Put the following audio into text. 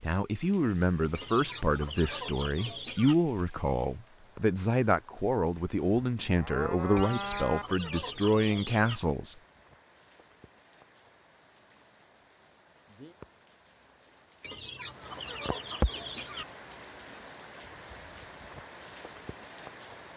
Now, if you remember the first part of this story, you will recall that Zidoc quarreled with the old enchanter over the right spell for destroying castles.